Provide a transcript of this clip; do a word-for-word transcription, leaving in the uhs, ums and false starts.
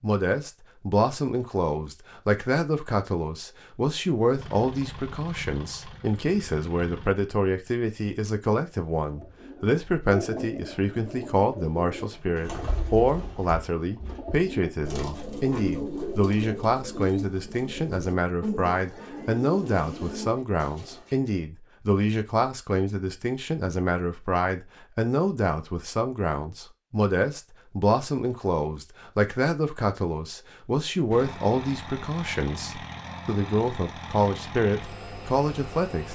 Modeste blossomed and closed, like that of Catullus. Was she worth all these precautions? In cases where the predatory activity is a collective one, this propensity is frequently called the martial spirit, or, latterly, patriotism. Indeed, the leisure class claims the distinction as a matter of pride, and no doubt with some grounds. Indeed, the leisure class claims the distinction as a matter of pride, and no doubt with some grounds. Modeste blossomed and closed, like that of Catullus. Was she worth all these precautions? To the growth of college spirit, college athletics